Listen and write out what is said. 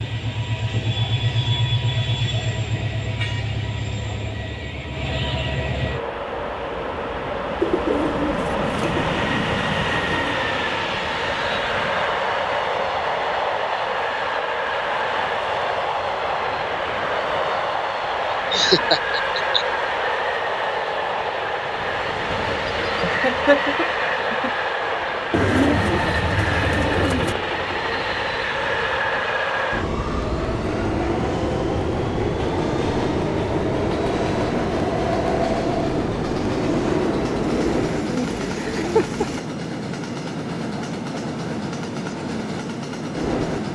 (no speech)